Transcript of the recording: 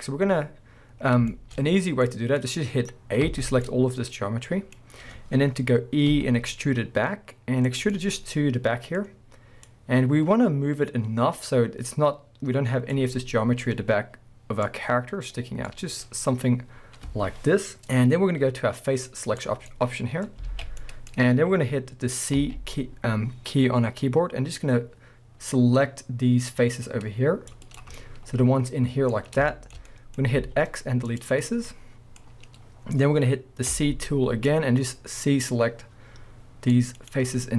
So we're gonna, an easy way to do that is just hit A to select all of this geometry, and then to go E and extrude it back, and extrude it just to the back here. And we want to move it enough so it's not, we don't have any of this geometry at the back of our character sticking out, just something like this. And then we're going to go to our face selection option here, and then we're going to hit the C key on our keyboard, and just going to select these faces over here. So the ones in here like that. We're going to hit X and delete faces. And then we're going to hit the C tool again and just C select these faces in